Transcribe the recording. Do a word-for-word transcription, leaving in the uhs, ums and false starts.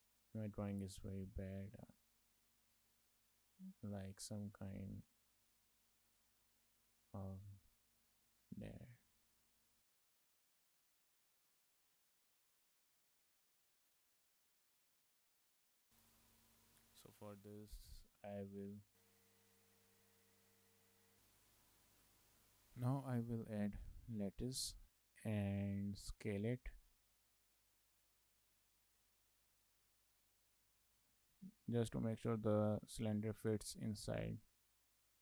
My drawing is very bad, uh, like some kind of there. So for this I will now I will add lattice and scale it. Just to make sure the cylinder fits inside.